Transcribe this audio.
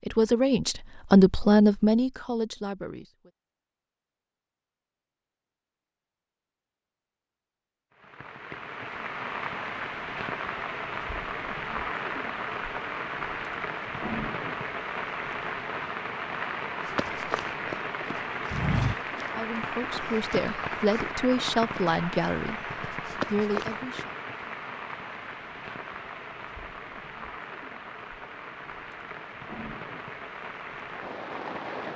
It was arranged on the plan of many college libraries. Ivan Folks's stair led to a shelf-lined gallery. Nearly every shop.